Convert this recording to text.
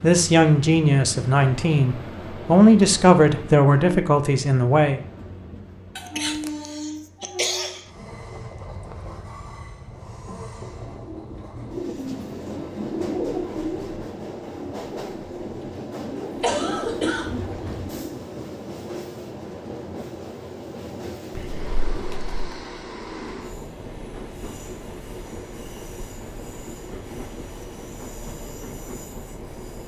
This young genius of 19 only discovered there were difficulties in the way.